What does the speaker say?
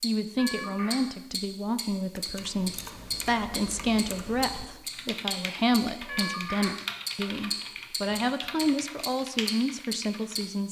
You would think it romantic to be walking with a person fat and scant of breath, if I were Hamlet, answered Denner. But I have a kindness for all seasons, for simple seasons